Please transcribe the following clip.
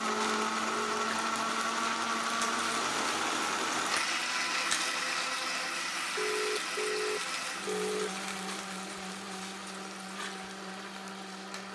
(no speech)